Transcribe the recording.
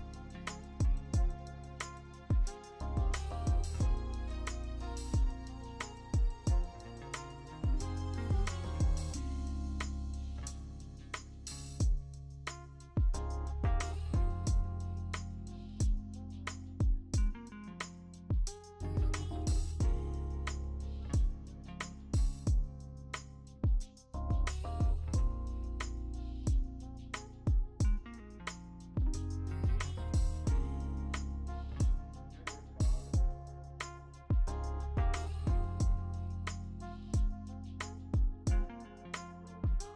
(no speech)